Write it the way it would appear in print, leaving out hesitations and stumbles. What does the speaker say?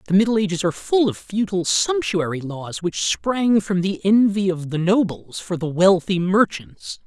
The Middle Ages are full of feudal sumptuary laws which sprang from the envy of the nobles for the wealthy merchants.